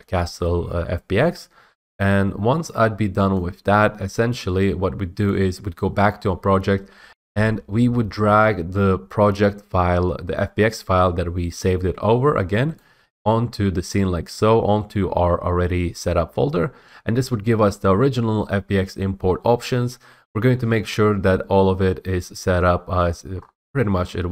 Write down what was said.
Castle FPX. And once I'd be done with that, essentially what we'd do is we'd go back to our project and we would drag the project file, the FPX file that we saved it over again, onto the scene like so, onto our already set up folder. And this would give us the original FPX import options. We're going to make sure that all of it is set up as pretty much it